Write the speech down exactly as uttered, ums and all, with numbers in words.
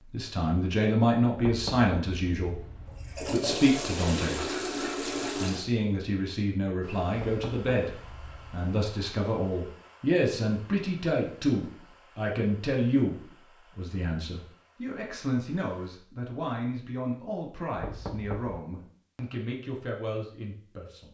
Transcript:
This time the jailer might not be as silent as usual, but speak to Dante, and seeing that he received no reply, go to the bed, and thus discover all. "Yes, and pretty tight too, I can tell you," was the answer. "Your Excellency knows that wine is beyond all price near Rome, and can make your farewells in person."